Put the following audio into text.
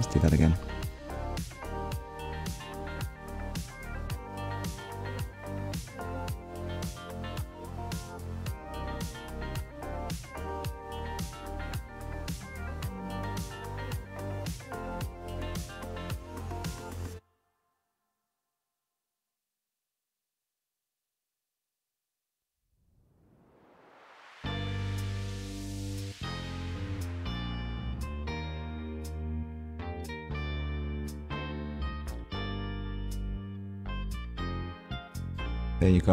Let's do that again. There you go.